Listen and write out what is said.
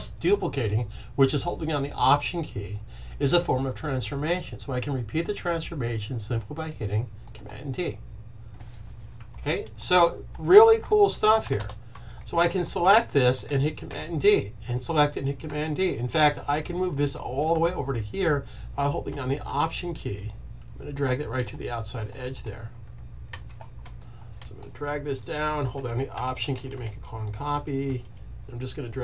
duplicating, which is holding down the Option key, is a form of transformation. So I can repeat the transformation simply by hitting Command D. Okay, so really cool stuff here. So I can select this and hit Command D, and select it and hit Command D. In fact, I can move this all the way over to here by holding down the Option key. I'm going to drag that right to the outside edge there. So I'm going to drag this down, hold down the Option key to make a clone copy. I'm just going to drag